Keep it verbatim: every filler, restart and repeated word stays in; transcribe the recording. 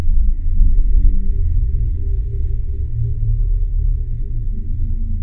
(no speech)